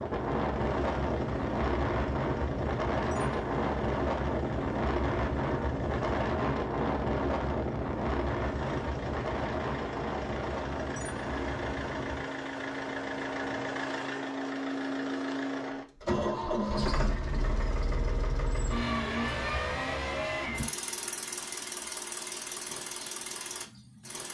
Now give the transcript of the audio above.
(no speech)